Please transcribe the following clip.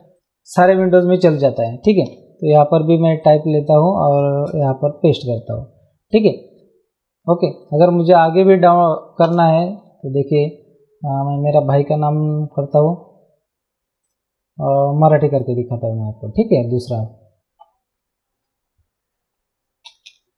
सारे विंडोज़ में चल जाता है। ठीक है, तो यहाँ पर भी मैं टाइप लेता हूँ और यहाँ पर पेस्ट करता हूँ। ठीक है, ओके। अगर मुझे आगे भी डाउन करना है तो देखिए मैं मेरा भाई का नाम करता हूँ और मराठी करके दिखाता हूँ मैं आपको। ठीक है, दूसरा